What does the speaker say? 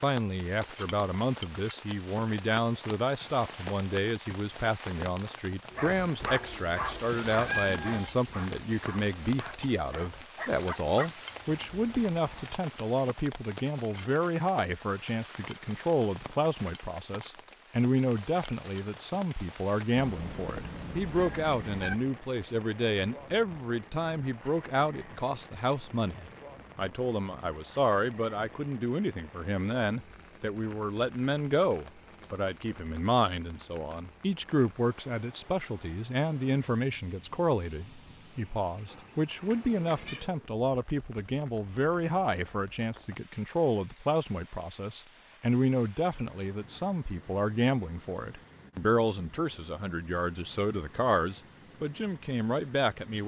Finally, after about a month of this, he wore me down so that I stopped him one day as he was passing me on the street. Graham's extract started out by being something that you could make beef tea out of. That was all. Which would be enough to tempt a lot of people to gamble very high for a chance to get control of the plasmoid process. And we know definitely that some people are gambling for it. He broke out in a new place every day, and every time he broke out it cost the house money. I told him I was sorry, but I couldn't do anything for him then, that we were letting men go, but I'd keep him in mind, and so on. Each group works at its specialties, and the information gets correlated. He paused. Which would be enough to tempt a lot of people to gamble very high for a chance to get control of the plasmoid process, and we know definitely that some people are gambling for it. Barrels and terces 100 yards or so to the cars, but Jim came right back at me